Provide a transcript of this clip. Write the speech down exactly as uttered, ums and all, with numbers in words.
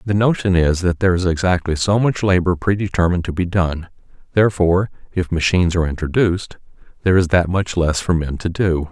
The notion is that there is exactly so much labor predetermined to be done. Therefore, if machines are introduced, there is that much less for men to do.